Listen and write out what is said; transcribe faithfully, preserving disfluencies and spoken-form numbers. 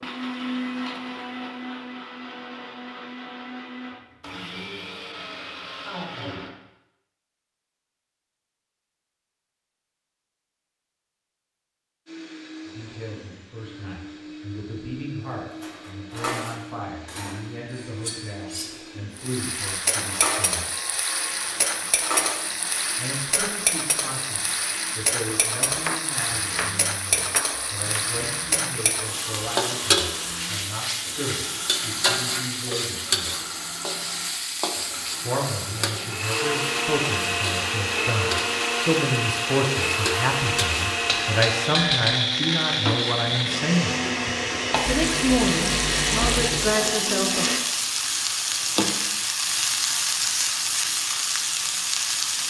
Details of the first time, and with a beating heart and the brain on fire, he entered the hotel and flew towards City Square. I am perfectly conscious that there is nothing magic in the world, but I am going to behave as though I was here and not stirred between these ladies here. Formerly, I should never have spoken to my first son. So many misfortunes have happened to me that I sometimes do not know what I am saying. The next morning, Margaret dragged herself up.